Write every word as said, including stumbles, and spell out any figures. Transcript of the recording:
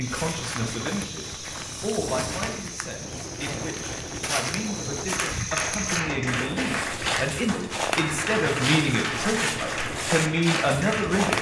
consciousness of images, or by finding a sense in which, by means of a different accompanying belief, an image, instead of meaning its prototype, can mean another image